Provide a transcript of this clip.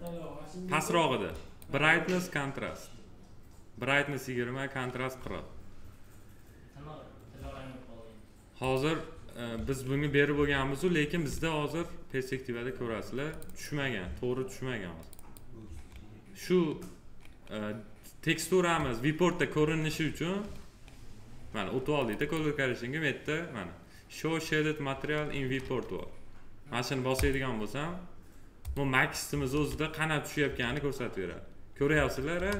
Pasrog'ida. Brightness contrast. Brightness 20, contrast 40. Hozir biz bunga berib bo'lganmiz, lekin bizda hozir perspektivada ko'rasizlar, tushmagan, to'g'ri tushmagan hozir. Shu teksturamiz viewportda ko'rinishi uchun mana o'tib oldikda color correctionga bu yerda mana show shaded material in viewport bor. Mana shuni bosadigan bo'lsam, bu maximiz o'zida qanday tushayotganini ko'rsatib beradi. Ko'ryapsizlar?